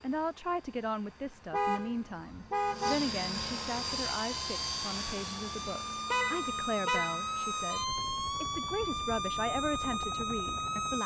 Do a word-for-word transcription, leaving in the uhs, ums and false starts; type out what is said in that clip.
and I'll try to get on with this stuff in the meantime." Then again she sat with her eyes fixed upon the pages of the book. "I declare, Belle," she said, "it's the greatest rubbish I ever attempted to read.